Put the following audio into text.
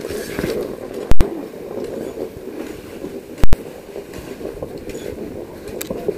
(no speech)